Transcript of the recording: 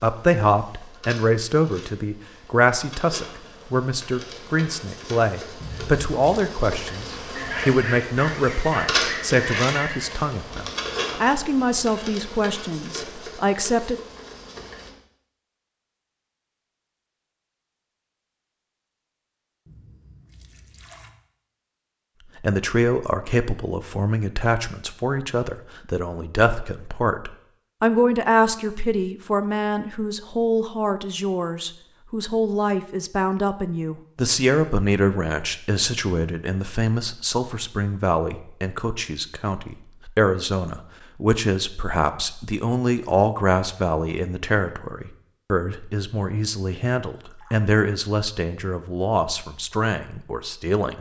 Up they hopped and raced over to the grassy tussock where Mr. Greensnake lay, but to all their questions he would make no reply save to run out his tongue at them. Asking myself these questions, I accepted and the trio are capable of forming attachments for each other that only death can part. I'm going to ask your pity for a man whose whole heart is yours, whose whole life is bound up in you. The Sierra Bonita Ranch is situated in the famous Sulphur Spring Valley in Cochise County, Arizona, which is, perhaps, the only all-grass valley in the territory. The herd is more easily handled, and there is less danger of loss from straying or stealing.